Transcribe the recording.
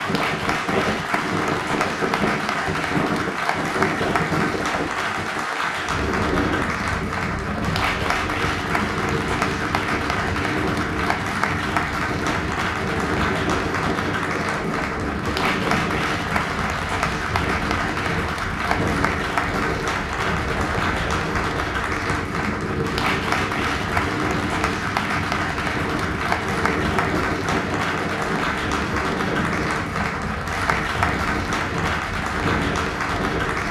(no speech)